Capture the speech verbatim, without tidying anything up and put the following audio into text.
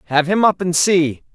Have him up and see.